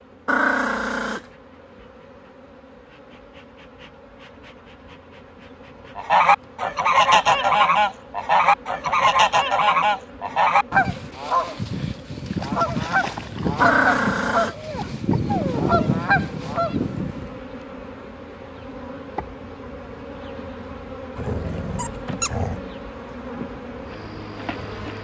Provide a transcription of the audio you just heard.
(no speech)